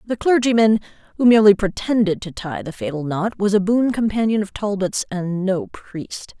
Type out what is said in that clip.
The clergyman, who merely pretended to tie the fatal knot, was a boon companion of Talbot's and no priest.